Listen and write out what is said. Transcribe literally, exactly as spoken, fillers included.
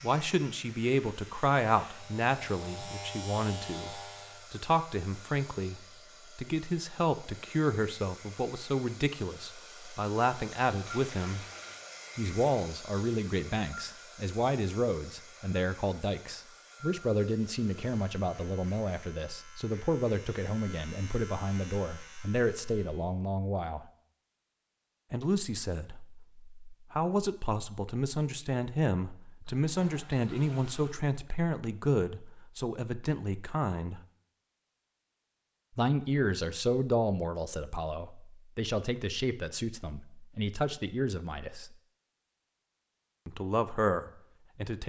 Why shouldn't she be able to cry out naturally if she wanted to, to talk to him frankly, to get his help to cure herself of what was so ridiculous by laughing at it with him? These walls are really great banks, as wide as roads, and they are called dikes. The first brother didn't seem to care much about the little mill after this, so the poor brother took it home again and put it behind the door, and there it stayed a long, long while. And Lucy said, how was it possible to misunderstand him, to misunderstand anyone so transparently good, so evidently kind? Thine ears are so dull, mortal, said Apollo. They shall take the shape that suits them. And he touched the ears of Midas. To love her, and to take